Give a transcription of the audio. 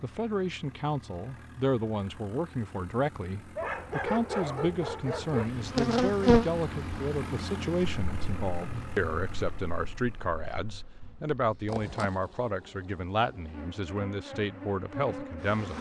The Federation Council, they're the ones we're working for directly, the Council's biggest concern is the very delicate political situation that's involved. Here, except in our streetcar ads, and about the only time our products are given Latin names is when this State Board of Health condemns them.